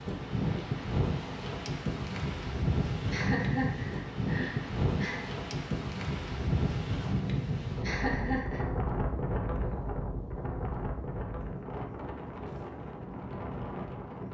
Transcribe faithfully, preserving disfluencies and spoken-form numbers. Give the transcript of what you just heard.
(no speech)